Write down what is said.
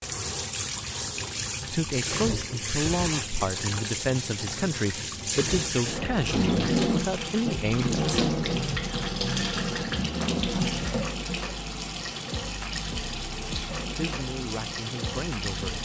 took a close and prolonged part in the defense of his country, but did so casually, without any aim. Dismally racking his brains over it,